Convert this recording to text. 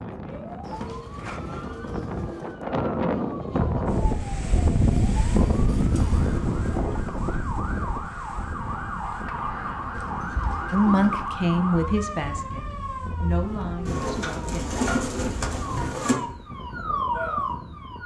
The monk came with his basket. No line was broken.